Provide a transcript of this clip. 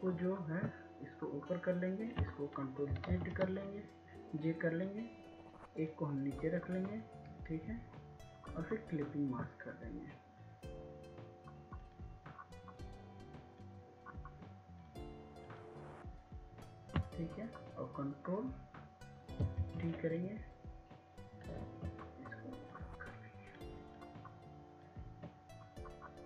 को जो है इसको ऊपर कर लेंगे, इसको कंट्रोल कर लेंगे, जे कर लेंगे, एक को हम नीचे रख लेंगे, ठीक है, और फिर क्लिपिंग मास्क कर देंगे। ठीक है, और कंट्रोल टी करेंगे, इसको